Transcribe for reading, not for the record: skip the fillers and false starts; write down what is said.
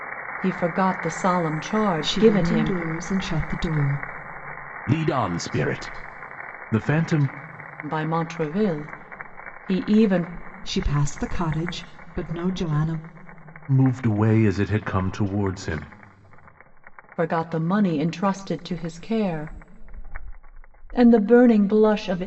He forgot the solemn charge given him. She went indoors and shut the door. Lead on, spirit. The phantom... by Montraville. He even... She passed the cottage, but no Joanna. Moved away as it had come towards him. Forgot the money entrusted to his care, and the burning blush of